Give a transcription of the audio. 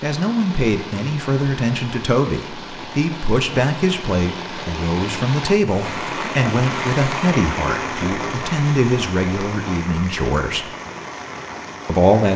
As no one paid any further attention to Toby, he pushed back his plate, rose from the table, and went with a heavy heart to attend to his regular evening chores. Of all that